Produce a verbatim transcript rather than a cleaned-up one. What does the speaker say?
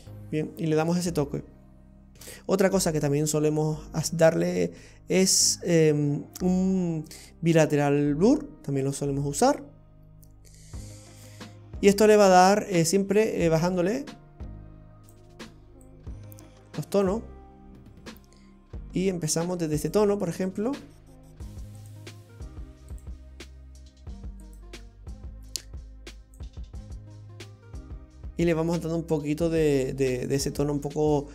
Bien, y le damos ese toque. Otra cosa que también solemos darle es eh, un bilateral blur, también lo solemos usar. Y esto le va a dar eh, siempre eh, bajándole los tonos. Y empezamos desde este tono, por ejemplo. Y le vamos dando un poquito de, de, de ese tono un poco